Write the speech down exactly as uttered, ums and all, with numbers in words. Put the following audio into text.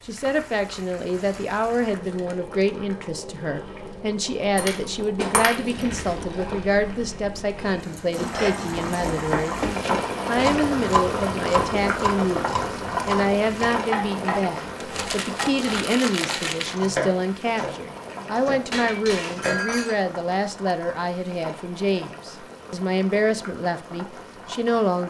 She said affectionately that the hour had been one of great interest to her, and she added that she would be glad to be consulted with regard to the steps I contemplated taking in my literary future. I am in the middle of my attacking mood, and I have not been beaten back, but the key to the enemy's position is still uncaptured. I went to my room and reread the last letter I had had from James. As my embarrassment left me, she no longer